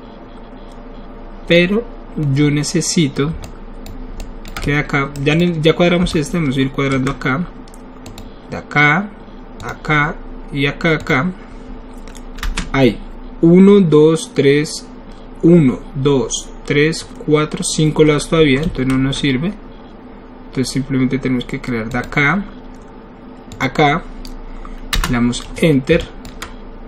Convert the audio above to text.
pero yo necesito que acá, ya cuadramos esta, vamos a ir cuadrando acá, de acá, acá y acá, hay 1, 2, 3, 1, 2, 3, 4, 5 lados todavía, entonces no nos sirve. Entonces simplemente tenemos que crear de acá, acá, le damos enter